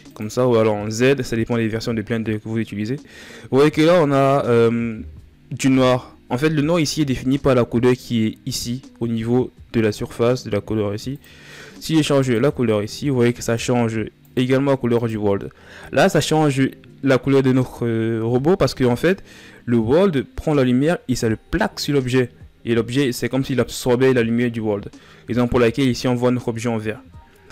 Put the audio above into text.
comme ça, ou alors en Z, ça dépend des versions de Blender que vous utilisez. Vous voyez que là on a du noir. En fait le noir ici est défini par la couleur qui est ici au niveau de la surface de la couleur ici. Si je change la couleur ici, vous voyez que ça change également la couleur du world. Là ça change la couleur de notre robot parce que en fait le world prend la lumière et ça le plaque sur l'objet. Et l'objet c'est comme s'il absorbait la lumière du world. Raison pour laquelle ici on voit notre objet en vert.